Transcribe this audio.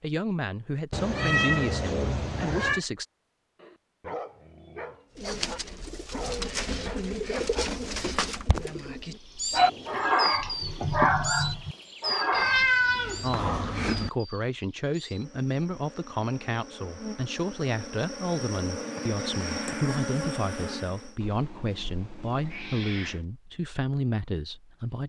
A young man who had some friends in the assembly and wished to succeed. The corporation chose him a member of the Common Council, and shortly after, Alderman, the Oddsman, who identified herself beyond question by allusion to family matters and by